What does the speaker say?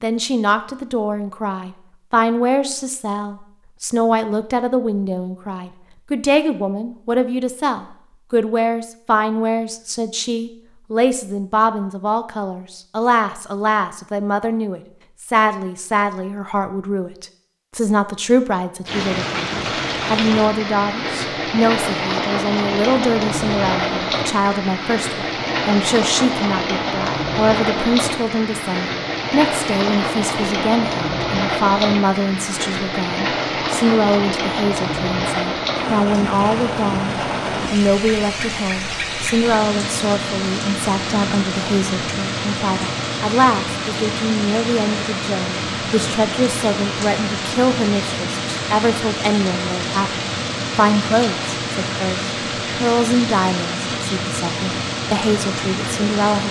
Then she knocked at the door and cried, "Fine wares to sell." Snow White looked out of the window and cried, "Good day, good woman, what have you to sell?" "Good wares, fine wares," said she, "laces and bobbins of all colors. Alas, alas, if thy mother knew it, sadly, sadly her heart would rue it." "'Tis not the true bride," said he to the king. "Have you no other daughters?" "No," said he, "there is only a little dirty Cinderella here, the child of my first wife. I am sure she cannot be the bride." However, the prince told him to send her. Next day, when the feast was again held, and her father, mother, and sisters were gone, Cinderella went to the hazel tree and said, Now when all were gone, and nobody left at home, Cinderella went sorrowfully and sat down under the hazel tree and cried out, "At last, as they drew near the end of the journey, this treacherous servant threatened to kill her mistress if she ever told anyone what had happened." "Fine clothes," said the first. "Pearls and diamonds," said the second. The hazel tree that Cinderella had